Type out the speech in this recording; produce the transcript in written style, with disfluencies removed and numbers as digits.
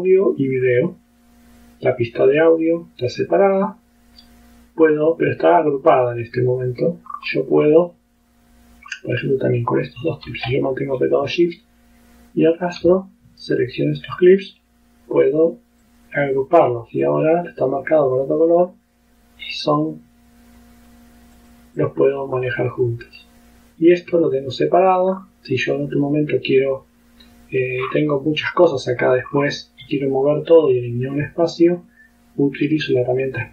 audio y video. La pista de audio está separada, pero está agrupada en este momento. Yo puedo, por ejemplo, también con estos dos clips, si yo mantengo apretado Shift y arrastro, selecciono estos clips, puedo agruparlos y ahora está marcado con otro color y los puedo manejar juntos. Y esto lo tengo separado. Si yo en otro momento tengo muchas cosas acá después y quiero mover todo y eliminar un espacio, utilizo la herramienta